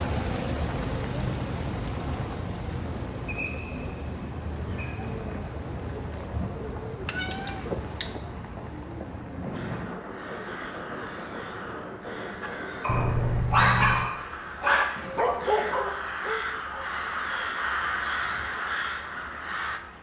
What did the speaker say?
(no speech)